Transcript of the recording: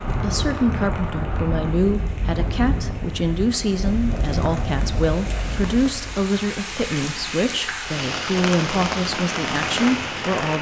A certain carpenter whom I knew had a cat which in due season, as all cats will, produced a litter of kittens, which, very cool and thoughtless was the action, were all